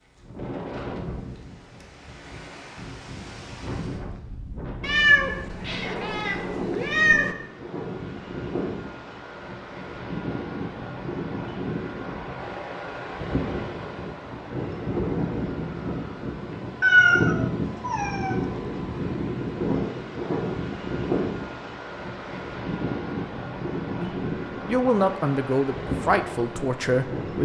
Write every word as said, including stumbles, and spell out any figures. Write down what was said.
You will not undergo the frightful torture